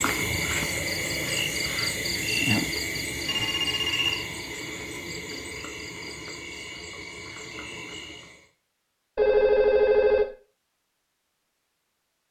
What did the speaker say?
(no speech)